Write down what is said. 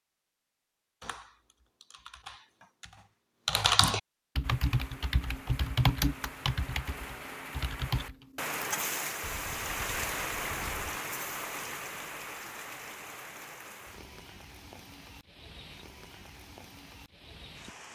(no speech)